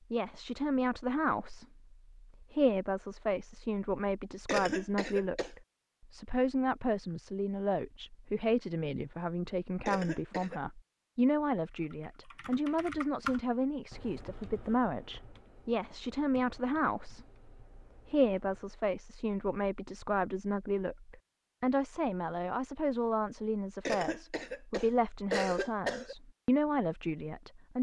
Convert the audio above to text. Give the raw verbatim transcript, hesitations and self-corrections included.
Yes, she turned me out of the house. Here Basil's face assumed what may be described as an ugly look. Supposing that person was Selina Loach, who hated Amelia for having taken Caranby from her. You know I love Juliet, and your mother does not seem to have any excuse to forbid the marriage. Yes, she turned me out of the house. Here Basil's face assumed what may be described as an ugly look. And I say, Mallow, I suppose all Aunt Selina's affairs would be left in her old hands. You know I love Juliet, and